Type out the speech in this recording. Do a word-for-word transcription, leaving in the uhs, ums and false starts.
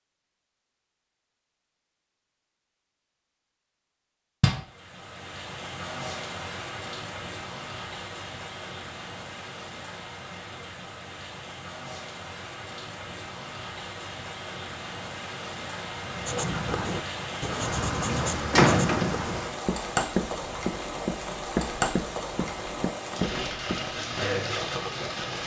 (no speech)